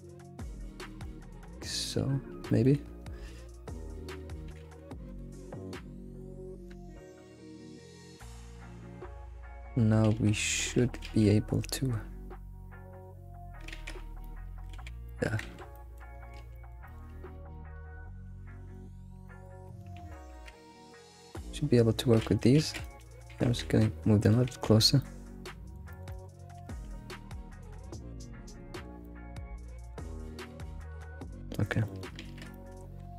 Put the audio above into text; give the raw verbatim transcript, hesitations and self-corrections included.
So, maybe. Now we should be able to. Yeah. Should be able to work with these. I'm just gonna move them a little closer. Okay.